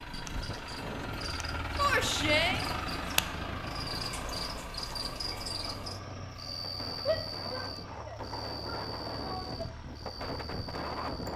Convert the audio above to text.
Marche!